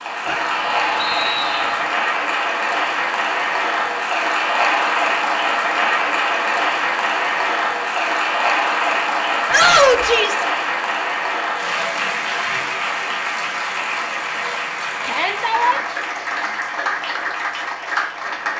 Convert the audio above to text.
(no speech)